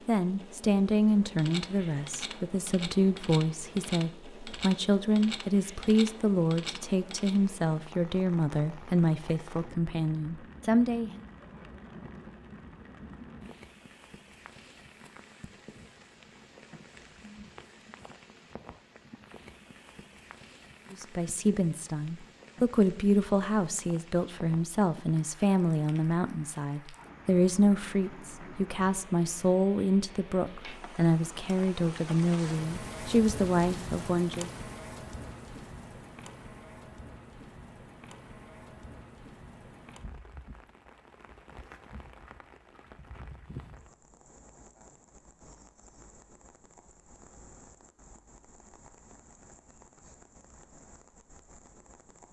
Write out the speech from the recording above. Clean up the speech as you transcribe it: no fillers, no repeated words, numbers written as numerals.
Then, standing and turning to the rest, with a subdued voice, he said, "My children, it has pleased the Lord to take to himself your dear mother and my faithful companion. Someday..." By Siebenstein. Look what a beautiful house he has built for himself and his family on the mountainside. There is no Fritz. You cast my soul into the brook, and I was carried over the mill wheel. She was the wife of one Jew.